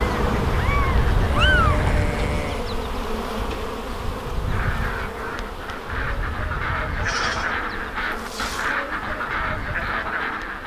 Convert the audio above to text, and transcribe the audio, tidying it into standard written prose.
(no speech)